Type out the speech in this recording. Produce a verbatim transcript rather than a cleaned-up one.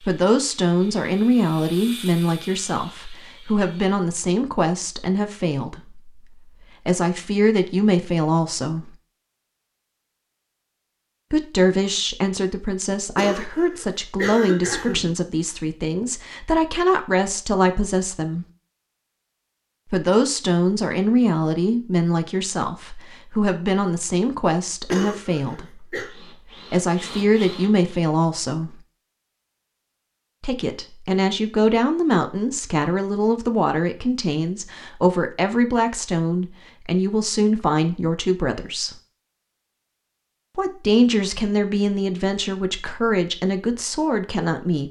For those stones are in reality men like yourself, who have been on the same quest and have failed, as I fear that you may fail also." "Good dervish," answered the princess, "I have heard such glowing descriptions of these three things that I cannot rest till I possess them." For those stones are in reality men like yourself, who have been on the same quest and have failed, as I fear that you may fail also. Take it, and as you go down the mountain, scatter a little of the water it contains over every black stone, and you will soon find your two brothers. What dangers can there be in the adventure which courage and a good sword cannot meet?